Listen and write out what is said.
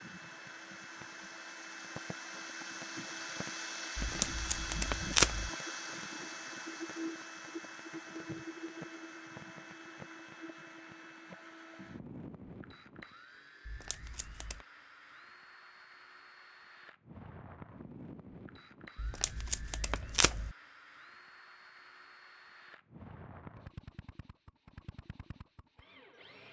(no speech)